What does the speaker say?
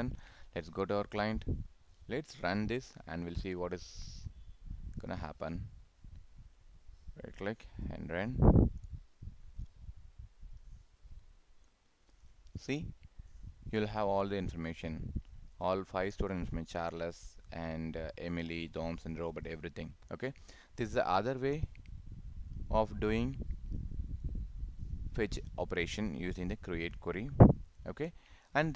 Let's go to our client. Let's run this and we'll see what is gonna happen. Right click and run. See, you'll have all the information, all 5 student information, Charles and Emily, Doms and Robert, everything. Okay, this is the other way of doing fetch operation using the create query. Okay, and